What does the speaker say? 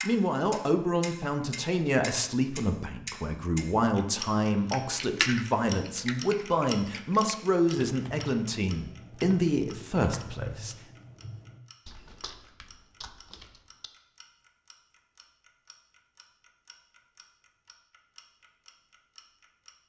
Meanwhile, Oberon found Titania asleep on a bank where grew wild thyme, oxlips and violets, and woodbine, musk roses and eglantine, in the first place.